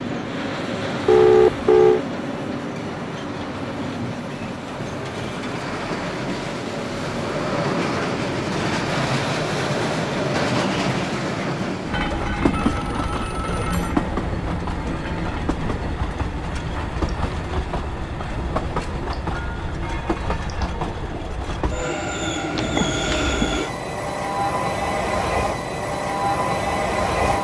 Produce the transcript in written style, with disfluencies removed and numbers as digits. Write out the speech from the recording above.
(no speech)